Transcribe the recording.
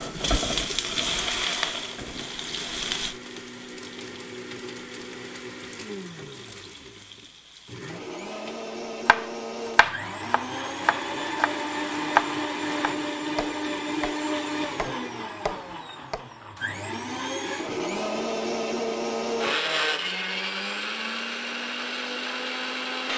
(no speech)